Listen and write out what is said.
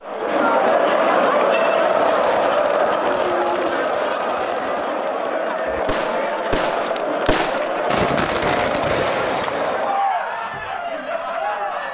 (no speech)